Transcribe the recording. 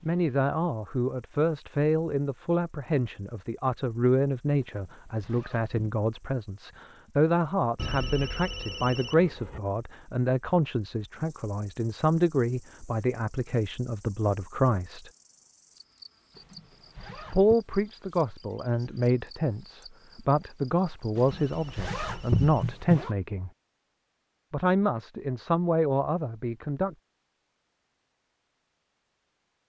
Many there are who at first fail in the full apprehension of the utter ruin of nature as looked at in God's presence, though their hearts have been attracted by the grace of God, and their consciences tranquilized in some degree by the application of the blood of Christ. Paul preached the gospel and made tents, but the gospel was his object, and not tent-making. But I must, in some way or other, be conducted